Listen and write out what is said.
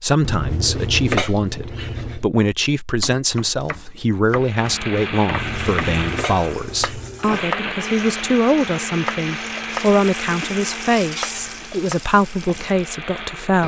Sometimes a chief is wanted, but when a chief presents himself, he rarely has to wait long for a band of followers. Either because he was too old or something, or on account of his face. It was a palpable case of Dr. Fell.